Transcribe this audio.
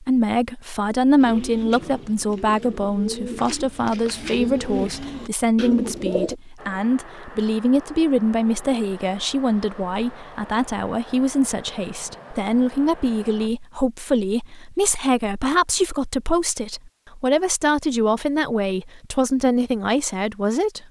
And Meg, far down the mountain, looked up and saw a bag of bones, her foster father's favourite horse, descending with speed, and, believing it to be ridden by Mr. Hager, she wondered why, at that hour, he was in such haste. Then, looking up eagerly, hopefully, "Miss Hager, perhaps you forgot to post it." "Whatever started you off in that way? 'Twasn't anything I said, was it?"